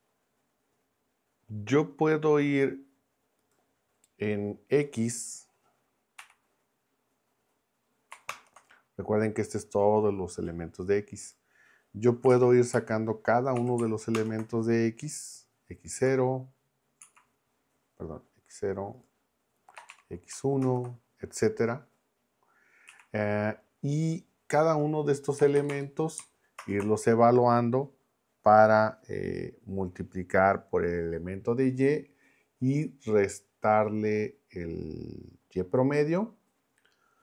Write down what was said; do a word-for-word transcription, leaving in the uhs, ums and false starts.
yo puedo ir en X. Recuerden que este es todos los elementos de X. Yo puedo ir sacando cada uno de los elementos de X. X cero, perdón, X cero, X uno, etcétera. Eh, y cada uno de estos elementos irlos evaluando para eh, multiplicar por el elemento de Y y restarle el Y promedio.